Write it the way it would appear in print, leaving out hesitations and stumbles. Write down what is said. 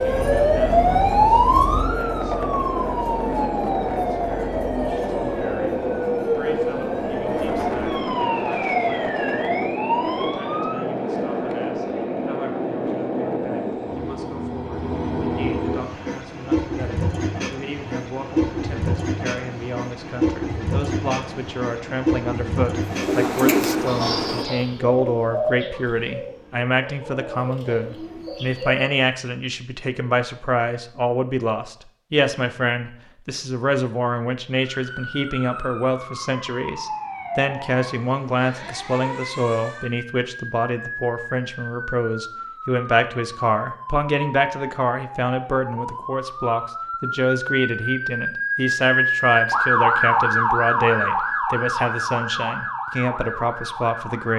Which you are trampling underfoot, like worthless stones, contain gold ore of great purity. I am acting for the common good, and if by any accident you should be taken by surprise, all would be lost. Yes, my friend, this is a reservoir in which nature has been heaping up her wealth for centuries. Then, casting one glance at the swelling of the soil, beneath which the body of the poor Frenchman reposed, he went back to his car. Upon getting back to the car, he found it burdened with the quartz blocks that Joe's greed had heaped in it. These savage tribes killed their captives in broad daylight. They must have the sunshine. Looking up at a proper spot for the grave,